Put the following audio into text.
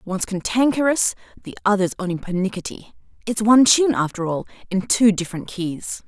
One's cantankerous, the other's onipernicity. It's one tune, after all, in 2 different keys.